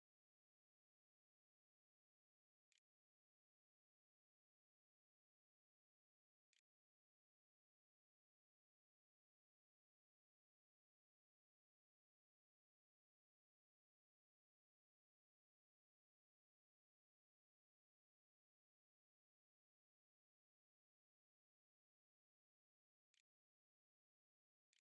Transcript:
(no speech)